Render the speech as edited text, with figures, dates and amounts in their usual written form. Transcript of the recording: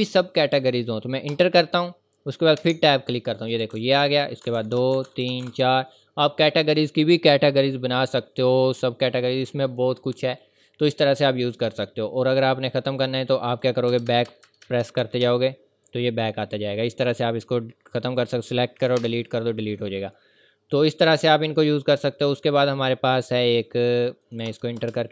सब कैटेगरीज हो। तो मैं इंटर करता हूँ, उसके बाद फिर टैब क्लिक करता हूँ, ये देखो ये आ गया। इसके बाद 2 3 4 आप कैटेगरीज़ की भी कैटेगरीज बना सकते हो, सब कैटेगरीज, इसमें बहुत कुछ है। तो इस तरह से आप यूज़ कर सकते हो। और अगर आपने ख़त्म करना है तो आप क्या करोगे, बैक प्रेस करते जाओगे तो ये बैक आता जाएगा। इस तरह से आप इसको ख़त्म कर सकते, सिलेक्ट करो, डिलीट कर दो, डिलीट हो जाएगा। तो इस तरह से आप इनको यूज़ कर सकते हो। उसके बाद हमारे पास है एक, मैं इसको इंटर करके